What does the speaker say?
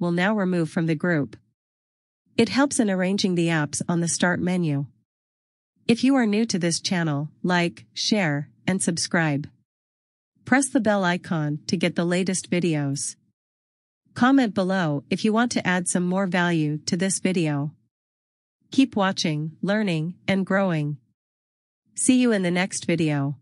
will now remove from the group. It helps in arranging the apps on the Start menu. If you are new to this channel, like, share, and subscribe. Press the bell icon to get the latest videos. Comment below if you want to add some more value to this video. Keep watching, learning, and growing. See you in the next video.